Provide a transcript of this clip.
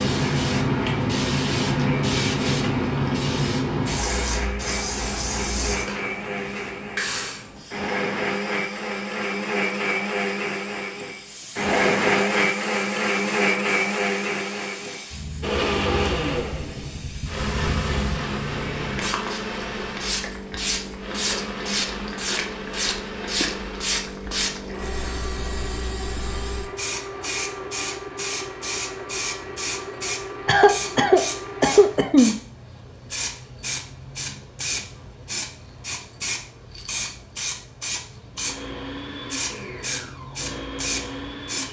(no speech)